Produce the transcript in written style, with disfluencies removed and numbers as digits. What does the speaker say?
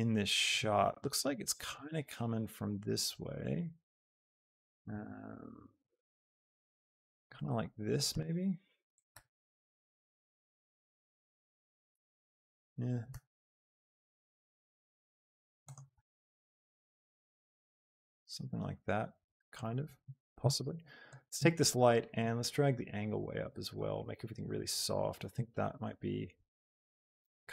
in this shot. Looks like it's kind of coming from this way. Kind of like this, maybe. Yeah. Something like that, kind of, possibly. Let's take this light and let's drag the angle way up as well, make everything really soft. I think that might be